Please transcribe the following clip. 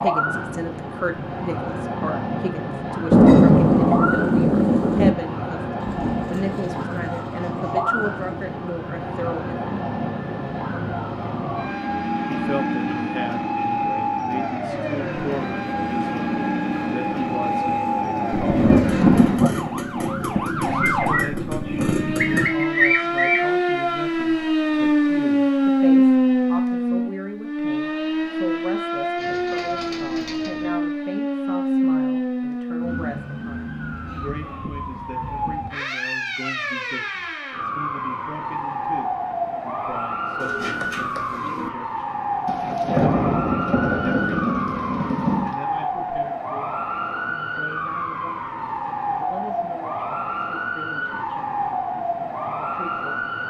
Higgins instead of Kurt Nichols, or Higgins, to which the drunken inability of heaven accustomed. But Nichols was neither an habitual drunkard nor a thorough hypocrite. He felt that he had, anyway, made these two poor that he was